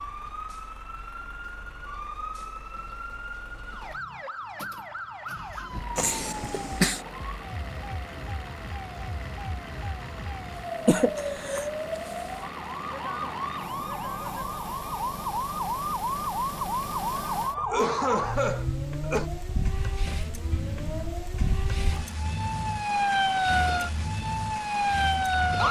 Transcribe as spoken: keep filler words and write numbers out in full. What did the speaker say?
(no speech)